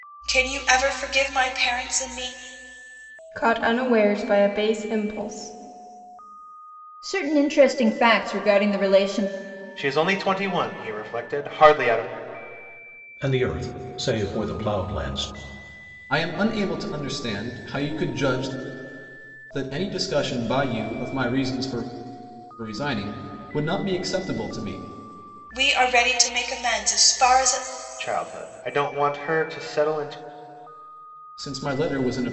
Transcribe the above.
Can you ever forgive my parents and me? Caught unawares by a base impulse. Certain interesting facts regarding the relation. She is only 21, he reflected, hardly out of... And the earth, save where the plowed lands. I am unable to understand how you could judge that any discussion by you of my reasons for resigning would not be acceptable to me. We are ready to make amends as far as childhood. I don't want her to settle into... Since my letter was in a